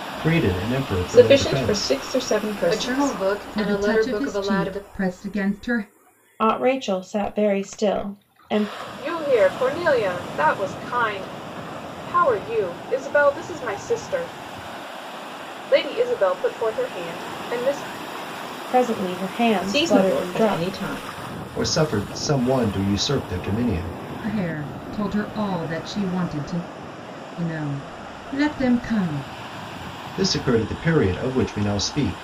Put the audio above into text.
created an emperor. Sufficient for 6 or 7 persons. A journal book and a letter book of Elizabeth pressed against her. Aunt Rachel sat very still, and you here, Cornelia, that was kind. How are you? Isabel, this is my sister. Lady Isabel put forth her hand, and Miss... Presently her hands fluttered and dropped. Or suffered someone to usurp their dominion. Her hair told her all that she wanted to know. Let them come. This occurred at the period of which we now speak.